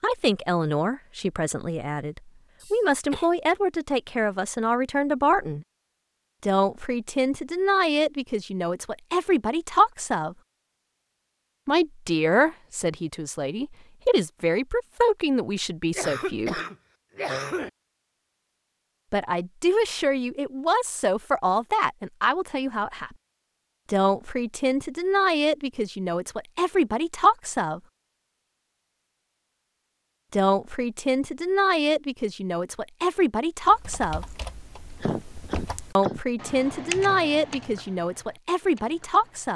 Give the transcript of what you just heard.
I think, Eleanor, she presently added, we must employ Edward to take care of us in our return to Barton. Don't pretend to deny it, because you know it's what everybody talks of. My dear, said he to his lady, it is very provoking that we should be so few. But I do assure you it was so for all that, and I will tell you how it happened. Don't pretend to deny it, because you know it's what everybody talks of. Don't pretend to deny it, because you know it's what everybody talks of. Don't pretend to deny it, because you know it's what everybody talks of.